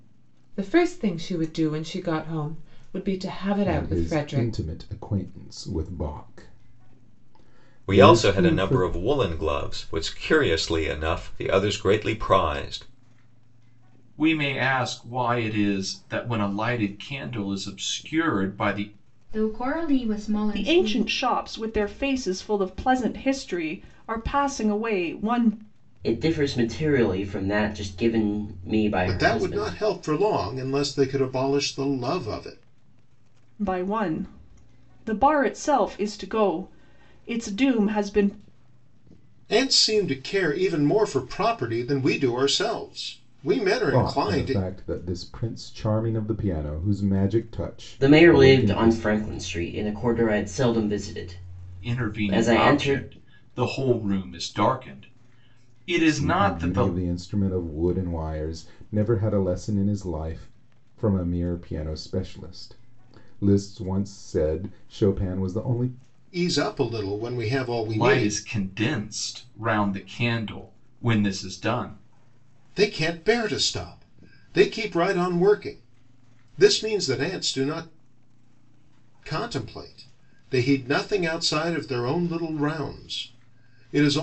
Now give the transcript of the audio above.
The first thing she would do when she got home would be to have it out with Frederick. Intimate acquaintance with Bach. We also had a number of woolen gloves, which curiously enough the others greatly prized. We may ask why it is that when a lighted candle is obscured by the... Though Coralie was smaller... The ancient shops, with their faces full of pleasant history, are passing away one... It differs materially from that just given me by her husband. But that would not help for long unless they could abolish the love of it. By one. The bar itself is to go. Its doom has been... Ants seem to care even more for property than we do ourselves. We men are inclined to... the fact that this Prince Charming of the piano, whose magic touch... The mayor lived on Franklin Street, in a quarter I had seldom visited. Intervening as I entered, the whole room is darkened. It is not that the instrument of wood and wires never had a lesson in his life from a mere piano specialist. Liszt once said Chopin was the only... Ease up a little when we have all we need. Light is condensed round the candle when this is done. They can't bear to stop. They keep right on working. This means that ants do not contemplate. They heed nothing outside of their own little rounds. It is